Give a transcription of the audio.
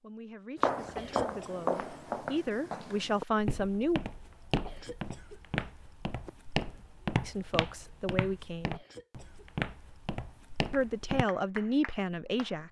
When we have reached the center of the globe, either we shall find some new folks the way we came. Heard the tale of the knee pan of Ajax.